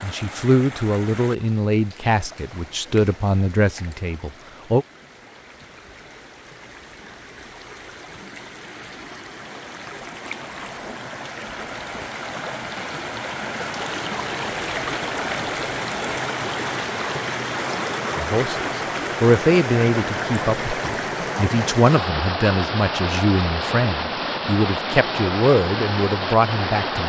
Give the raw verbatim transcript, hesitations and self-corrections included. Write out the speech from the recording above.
and she flew to a little inlaid casket which stood upon the dressing table. Oh, horses, for if they had been able to keep up with you, and if each one of them had done as much as you and your friend, you would have kept your word and would have brought him back to